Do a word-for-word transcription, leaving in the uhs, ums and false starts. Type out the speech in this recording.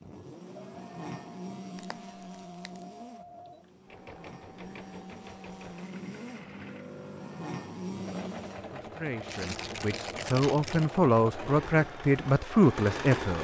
Frustration, which so often follows protracted but fruitless effort.